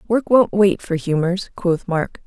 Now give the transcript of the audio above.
Work won't wait for humours, quoth Mark.